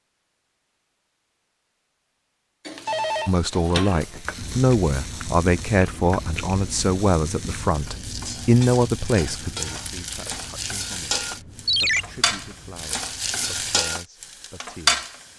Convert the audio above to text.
Almost all alike. Nowhere are they cared for and honored so well as at the front. In no other place could they receive such touching homage, such tribute of flowers, of prayers, of tears.